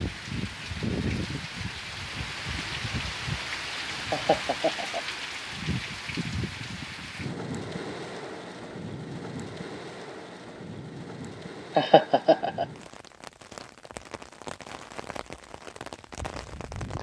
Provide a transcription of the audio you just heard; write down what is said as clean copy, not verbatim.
(no speech)